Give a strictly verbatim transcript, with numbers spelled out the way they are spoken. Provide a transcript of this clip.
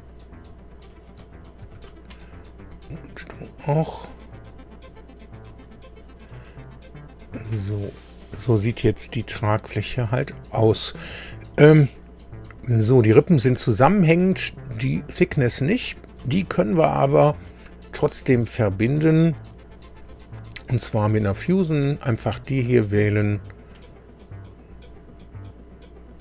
Und du auch. So, so sieht jetzt die Tragfläche halt aus. Ähm, so, die Rippen sind zusammenhängend, die Thickness nicht. Die können wir aber trotzdem verbinden. Und zwar mit einer Fusion. Einfach die hier wählen.